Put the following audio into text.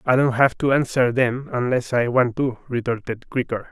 I don't have to answer them unless I want to, retorted Creaker.